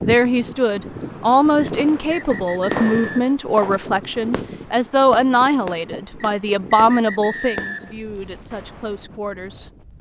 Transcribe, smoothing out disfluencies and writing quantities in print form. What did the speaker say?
There he stood, almost incapable of movement or reflection, as though annihilated by the abominable things viewed at such close quarters.